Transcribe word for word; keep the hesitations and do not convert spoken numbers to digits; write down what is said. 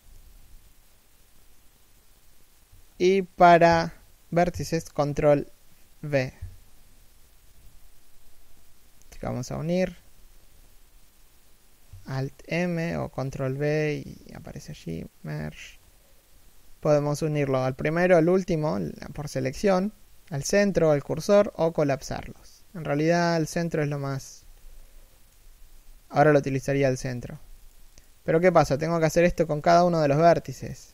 Y para vértices, control V. Vamos a unir. Alt M o control V y aparece allí. Merge. Podemos unirlo al primero, al último, por selección, al centro, al cursor o colapsarlos. En realidad el centro es lo más... Ahora lo utilizaría al centro. Pero ¿qué pasa? Tengo que hacer esto con cada uno de los vértices.